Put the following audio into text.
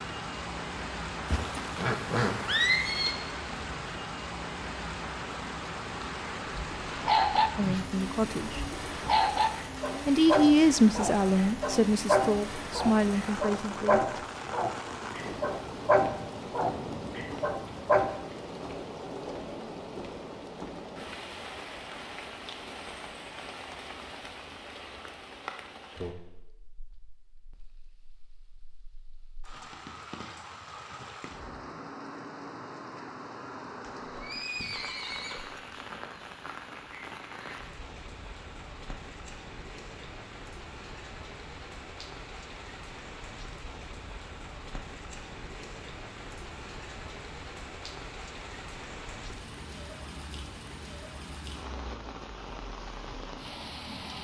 From the cottage. "Indeed he is, Mrs. Allen," said Mrs. Thorpe, smiling complacently.